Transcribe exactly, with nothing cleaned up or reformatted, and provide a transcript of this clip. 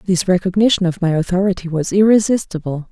This recognition of my authority was irresistible.